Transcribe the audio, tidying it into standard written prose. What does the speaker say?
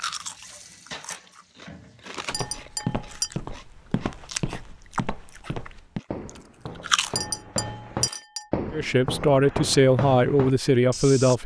Ship started to sail high over the city of Philadelphia.